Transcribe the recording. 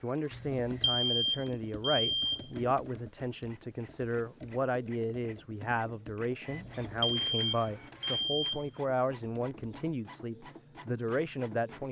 To understand time and eternity aright, we ought with attention to consider what idea it is we have of duration and how we came by. The whole 24 hours in one continued sleep, the duration of that 24